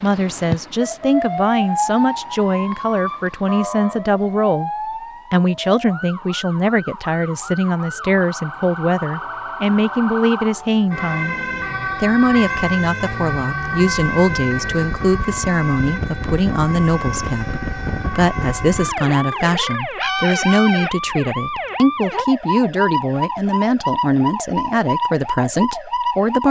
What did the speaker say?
Mother says just think of buying so much joy and color for 20 cents a double roll. And we children think we shall never get tired of sitting on the stairs in cold weather and making believe it is haying time. Ceremony of cutting off the forelock used in old days to include the ceremony of putting on the noble's cap. But as this has gone out of fashion, there is no need to treat of it. Ink will keep you, dirty boy, and the mantle ornaments in the attic for the present or the